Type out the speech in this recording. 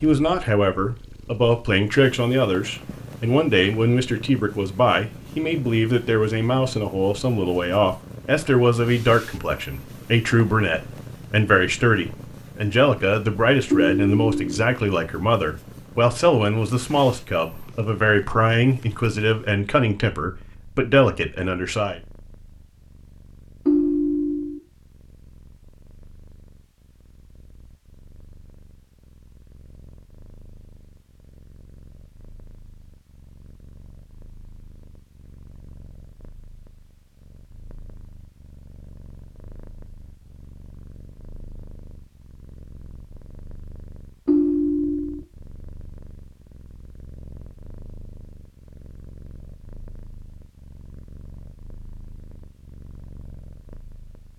He was not, however, above playing tricks on the others, and one day, when Mr. Tebrick was by, he made believe that there was a mouse in a hole some little way off. Esther was of a dark complexion, a true brunette, and very sturdy. Angelica, the brightest red and the most exactly like her mother, while Selwyn was the smallest cub, of a very prying, inquisitive, and cunning temper, but delicate and undersized.